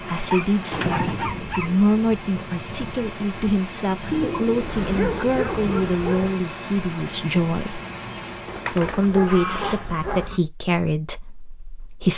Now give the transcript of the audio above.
As he did so, he murmured inarticulately to himself, gloating and gurgling with a lowly, hideous joy, told from the weight of the pack that he carried.